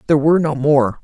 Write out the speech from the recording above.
There were no more.